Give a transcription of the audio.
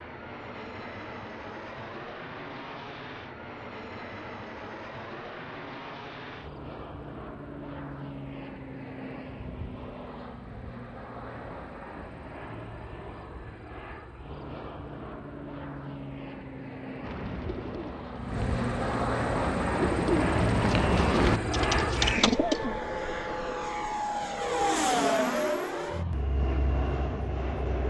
(no speech)